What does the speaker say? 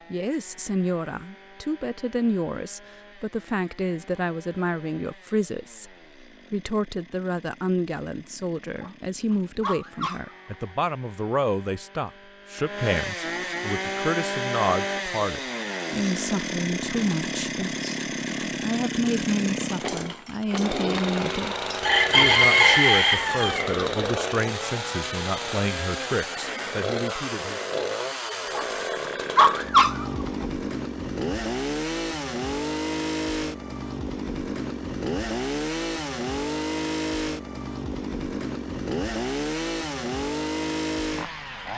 "Yes, Señora, 2 better than yours, but the fact is that I was admiring your frizzes," retorted the rather ungallant soldier as he moved away from her. At the bottom of the row they stopped, shook hands, and with a courteous nod parted. "I am suffering too much, but I have made men suffer. I am paying my debt." She was not sure at the first that her overstrained senses were not playing her tricks, that he repeated his...